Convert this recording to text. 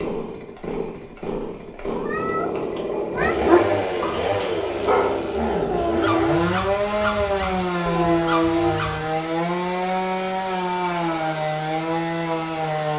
(no speech)